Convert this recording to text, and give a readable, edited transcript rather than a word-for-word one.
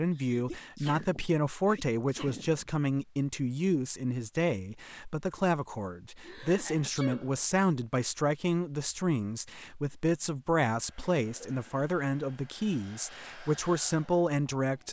in view not the pianoforte, which was just coming into use in his day, but the clavichord. This instrument was sounded by striking the strings with bits of brass placed in the farther end of the keys, which were simple and direct